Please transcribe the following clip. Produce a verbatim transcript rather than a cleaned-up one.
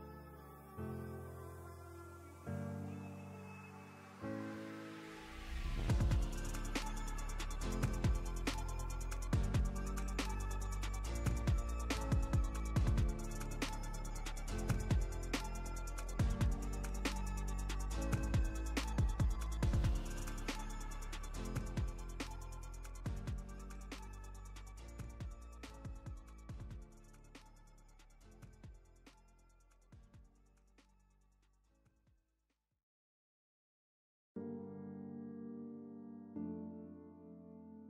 (no speech)